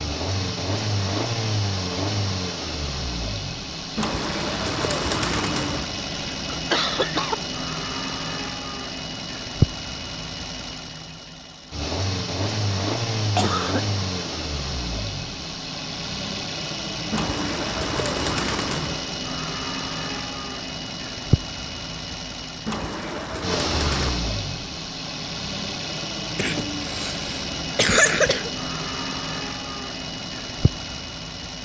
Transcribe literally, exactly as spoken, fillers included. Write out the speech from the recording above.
(no speech)